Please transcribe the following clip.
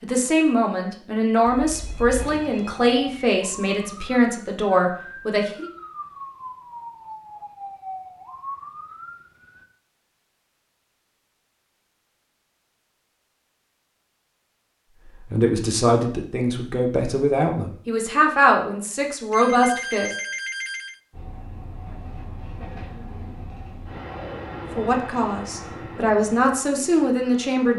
At the same moment, an enormous, bristling and clayey face made its appearance at the door with a and it was decided that things would go better without them. He was half out when 6 robust fists. For what cause? But I was not so soon within the chamber